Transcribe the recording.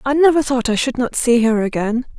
I never thought I should not see her again.